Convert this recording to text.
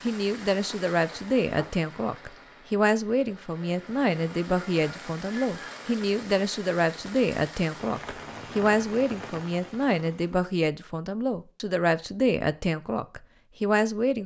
He knew that I should arrive today at 10 o'clock. He was waiting for me at 9 at the Barrière de Fontainebleau. He knew that I should arrive today at 10 o'clock. He was waiting for me at 9 at the Barrière de Fontainebleau. Should arrive today at 10 o'clock. He was waiting